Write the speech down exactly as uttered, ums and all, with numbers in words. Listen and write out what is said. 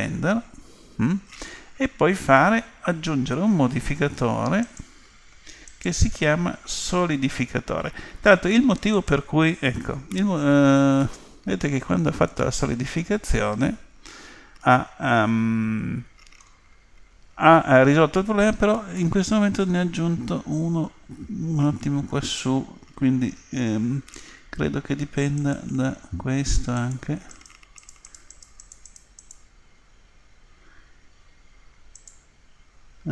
render mm, e poi fare aggiungere un modificatore che si chiama solidificatore. Tanto il motivo per cui, ecco, il, uh, vedete che quando ha fatto la solidificazione ha, um, ha, ha risolto il problema, però in questo momento ne ha aggiunto uno un attimo qua su, quindi um, credo che dipenda da questo anche.